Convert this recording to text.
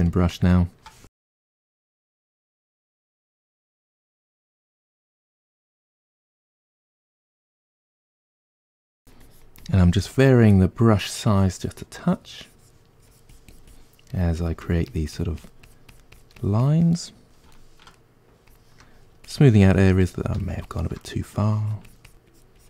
brush now. And I'm just varying the brush size just a touch as I create these sort of lines, smoothing out areas that I may have gone a bit too far.